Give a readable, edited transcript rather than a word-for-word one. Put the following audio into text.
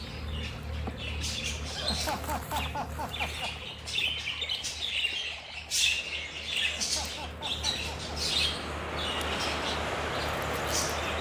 (no speech)